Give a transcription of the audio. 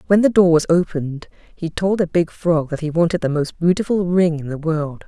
When the door was opened, he told the big frog that he wanted the most beautiful ring in the world.